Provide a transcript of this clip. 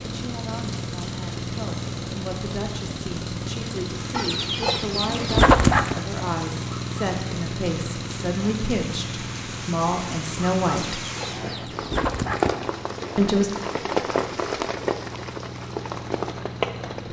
And what the Duchess seemed chiefly to see was the wide darkness of her eyes, set in a face suddenly pinched, small and snow-white. Winter was